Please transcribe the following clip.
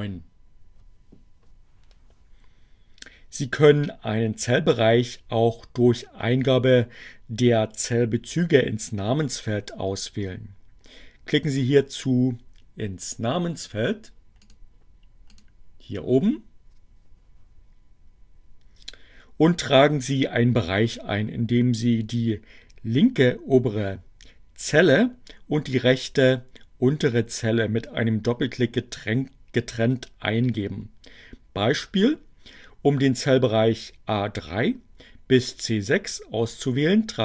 Sie können einen Zellbereich auch durch Eingabe der Zellbezüge ins Namensfeld auswählen. Klicken Sie hierzu ins Namensfeld, hier oben, und tragen Sie einen Bereich ein, indem Sie die linke obere Zelle und die rechte untere Zelle mit einem Doppelklick getrennt eingeben. Beispiel: Um den Zellbereich A3 bis C6 auszuwählen,